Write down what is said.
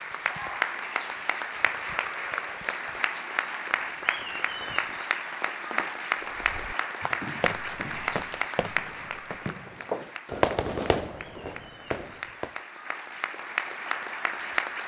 (no speech)